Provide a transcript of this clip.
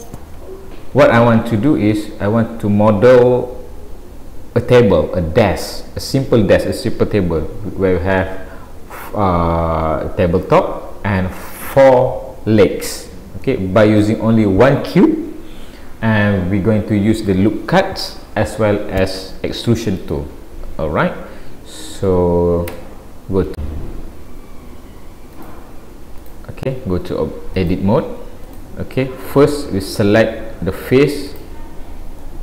what I want to do is I want to model a table, a desk, a simple desk, a simple table where you have tabletop and 4 legs. Okay, by using only 1 cube, and we're going to use the loop cuts as well as extrusion tool. All right, so go to edit mode. Okay, first we select the face